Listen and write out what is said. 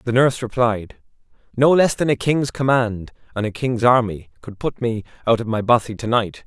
The nurse replied, "No less than a king's command and a king's army could put me out of my bothy tonight.